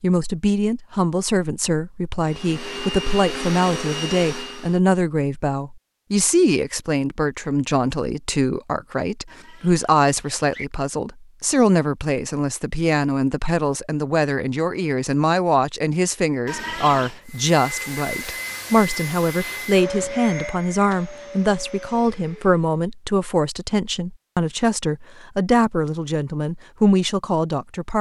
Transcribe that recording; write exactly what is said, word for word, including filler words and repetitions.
"Your most obedient, humble servant, sir," replied he, with the polite formality of the day, and another grave bow. "You see," explained Bertram jauntily to Arkwright, whose eyes were slightly puzzled, "Cyril never plays unless the piano and the pedals and the weather and your ears and my watch and his fingers are just right." Marston, however, laid his hand upon his arm, and thus recalled him for a moment to a forced attention. Of Chester, a dapper little gentleman, whom we shall call Doctor Parker.